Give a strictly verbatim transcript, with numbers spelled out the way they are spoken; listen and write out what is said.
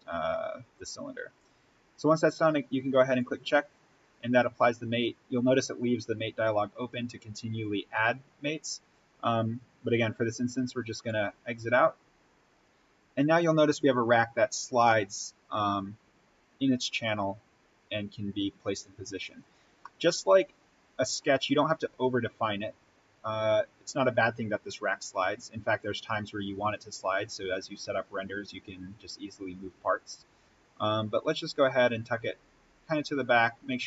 uh, the cylinder. So once that's done, you can go ahead and click check, and that applies the mate. You'll notice it leaves the mate dialog open to continually add mates. Um, but again, for this instance, we're just going to exit out. And now you'll notice we have a rack that slides um, in its channel and can be placed in position. Just like a sketch, you don't have to over-define it. Uh, it's not a bad thing that this rack slides. In fact, there's times where you want it to slide, so as you set up renders, you can just easily move parts. Um, but let's just go ahead and tuck it kind of to the back, make